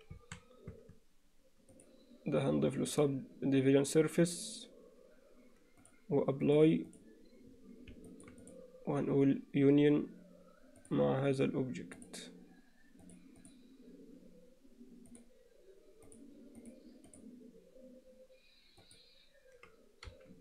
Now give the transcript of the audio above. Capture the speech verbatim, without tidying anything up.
ده هنضيف له سب ديفيجن سيرفيس وابلاي، وهنقول يونيون مع هذا الاوبجكت.